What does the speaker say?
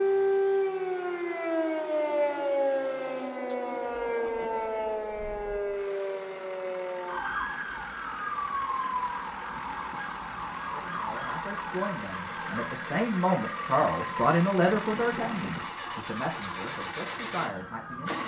As I joined them, and at the same moment Charles brought in a letter for D'Artagnan, with the messenger, so just desired, acting instantly.